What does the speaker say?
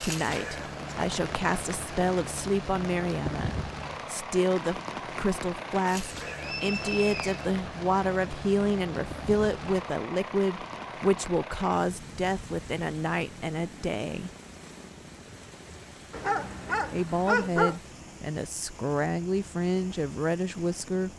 Tonight, I shall cast a spell of sleep on Mariana, steal the crystal flask, empty it of the water of healing, and refill it with a liquid which will cause death within a night and a day. A bald head and a scraggly fringe of reddish whisker